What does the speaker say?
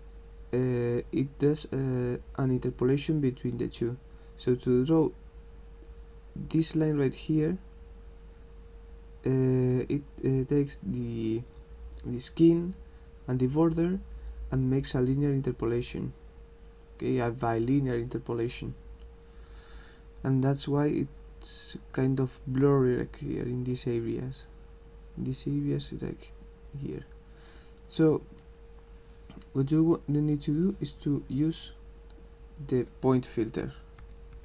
it does an interpolation between the two. So to draw this line right here, it takes the skin and the border and makes a linear interpolation, okay, a bilinear interpolation, and that's why it's kind of blurry like here in these areas. Like here. So what you need to do is to use the point filter.